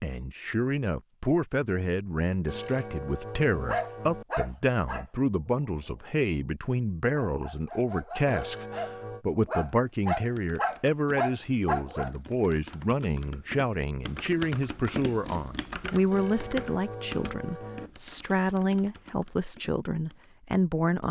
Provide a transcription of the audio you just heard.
And sure enough, poor Featherhead ran distracted with terror, up and down through the bundles of hay, between barrels and over casks, but with the barking terrier ever at his heels and the boys running, shouting, and cheering his pursuer on. We were lifted like children, straddling helpless children, and borne